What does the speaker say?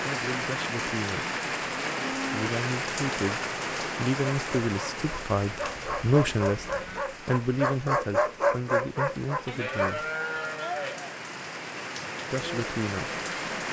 Rehabilitated, legally unstable, stupefied, emotionless, and believing himself under the influence of a dream. Crush between us.